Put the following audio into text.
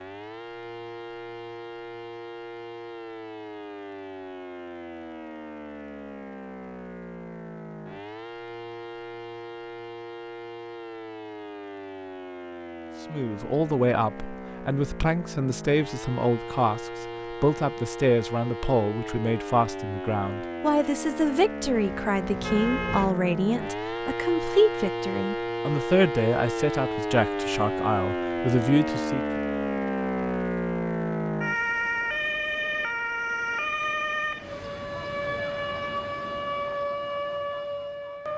Smooth all the way up, and with planks and the staves of some old casks, built up the stairs round a pole which we made fast in the ground. "Why, this is a victory!" cried the king, all radiant. "A complete victory!" On the third day I set out with Jack to Shark Isle, with a view to seek